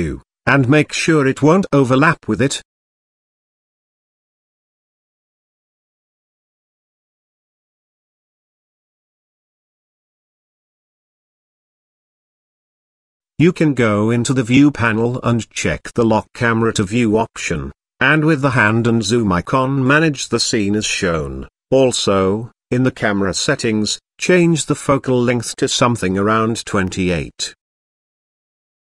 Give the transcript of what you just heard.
and make sure it won't overlap with it. You can go into the View panel and check the Lock Camera to View option, and with the hand and zoom icon manage the scene as shown. Also, in the camera settings, change the focal length to something around 28.